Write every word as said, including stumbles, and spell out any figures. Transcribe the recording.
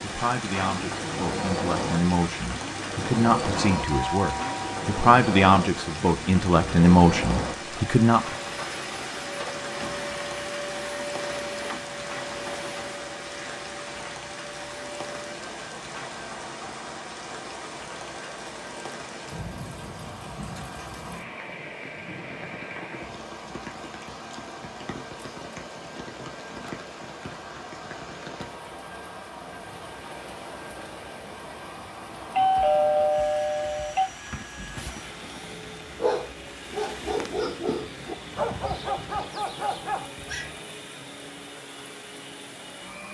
Deprived of the objects of both intellect and emotion, he could not proceed to his work. Deprived of the objects of both intellect and emotion, he could not